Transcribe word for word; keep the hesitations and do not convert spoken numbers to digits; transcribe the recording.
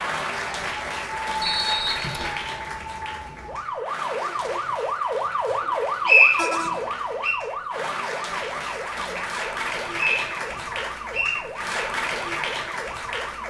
(no speech)